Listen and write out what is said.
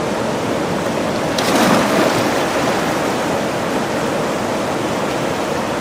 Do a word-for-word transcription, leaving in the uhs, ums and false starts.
(no speech)